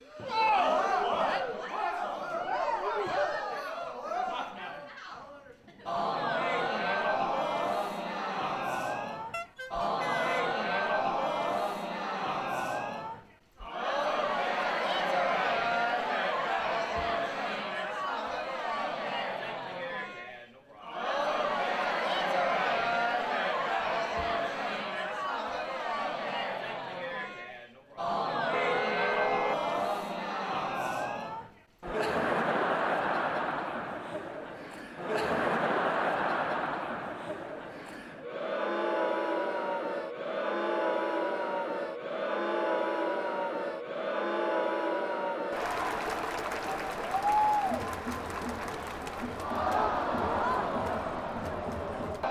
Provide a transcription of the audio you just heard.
(no speech)